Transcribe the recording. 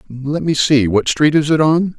Let me see, what street is it on?